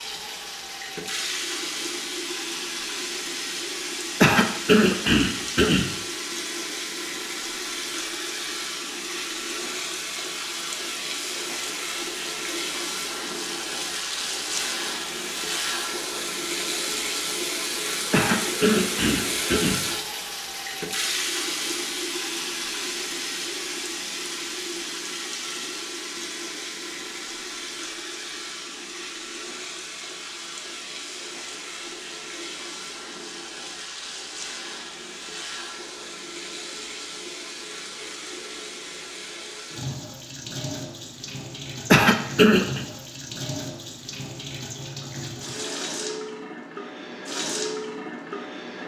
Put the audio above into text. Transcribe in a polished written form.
(no speech)